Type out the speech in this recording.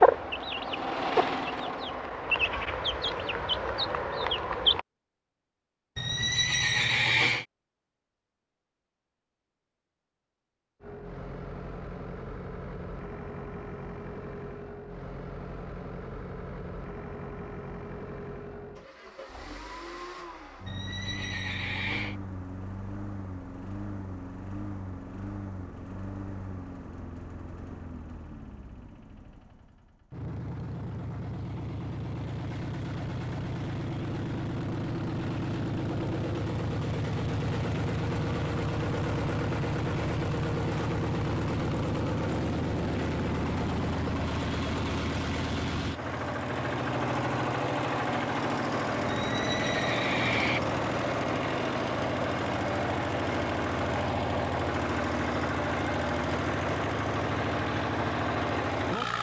(no speech)